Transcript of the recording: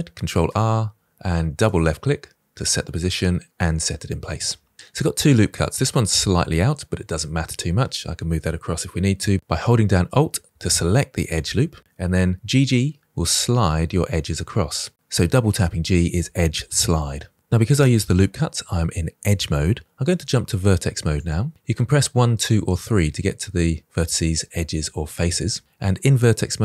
Control R and double left click to set the position and set it in place. So I've got two loop cuts. This one's slightly out, but it doesn't matter too much. I can move that across if we need to by holding down Alt to select the edge loop, and then GG will slide your edges across. So double tapping G is edge slide. Now, because I use the loop cuts, I'm in edge mode. I'm going to jump to vertex mode now. You can press 1, 2, or 3 to get to the vertices, edges, or faces. And in vertex mode,